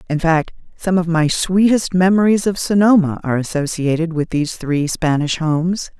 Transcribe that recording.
In fact, some of my sweetest memories of Sonoma are associated with these 3 Spanish homes.